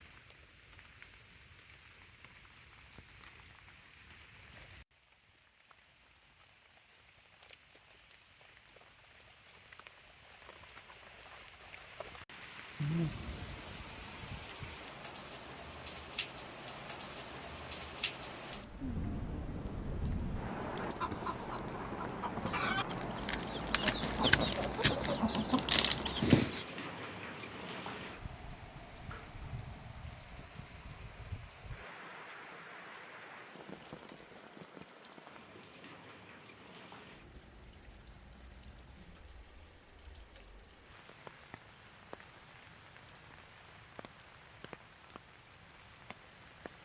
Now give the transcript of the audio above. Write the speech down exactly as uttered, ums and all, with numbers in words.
Mm.